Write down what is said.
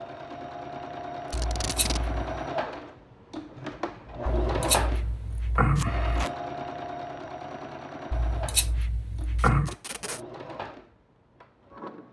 (no speech)